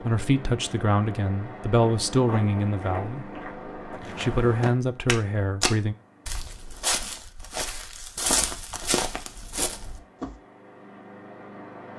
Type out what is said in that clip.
When her feet touched the ground again, the bell was still ringing in the valley. She put her hands up to her hair, breathing.